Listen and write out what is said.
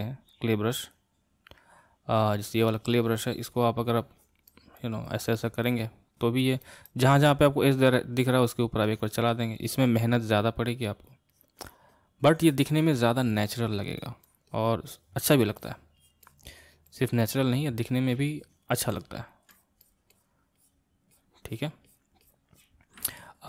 Clay brush, जैसे ये वाला क्ले ब्रश है, इसको आप अगर आप ऐसा ऐसा करेंगे तो भी ये जहाँ जहाँ पे आपको एज दिख रहा है उसके ऊपर आप एक बार चला देंगे। इसमें मेहनत ज़्यादा पड़ेगी आपको, बट ये दिखने में ज़्यादा नेचुरल लगेगा और अच्छा भी लगता है। सिर्फ नेचुरल नहीं है, दिखने में भी अच्छा लगता है। ठीक है,